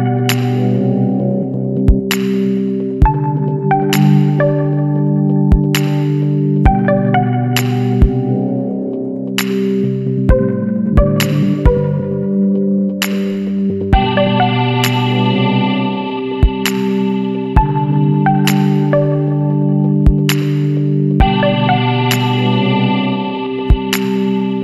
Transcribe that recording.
(no speech)